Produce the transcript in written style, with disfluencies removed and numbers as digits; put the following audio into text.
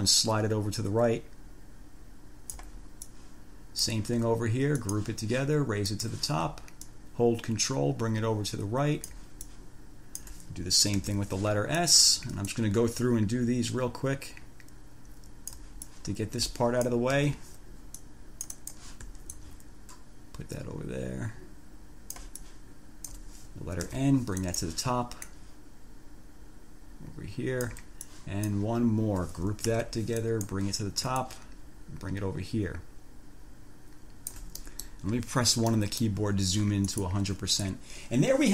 and slide it over to the right. Same thing over here, group it together, raise it to the top, hold Control, bring it over to the right. Do the same thing with the letter S, and I'm just going to go through and do these real quick to get this part out of the way. Put that over there. The letter N, bring that to the top. Over here. And one more. Group that together, bring it to the top, and bring it over here. Let me press 1 on the keyboard to zoom in to 100%. And there we have